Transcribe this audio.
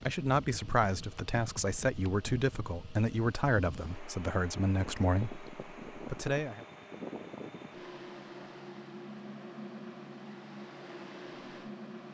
"I should not be surprised if the tasks I set you were too difficult, and that you were tired of them," said the herdsman next morning. "But today I have..."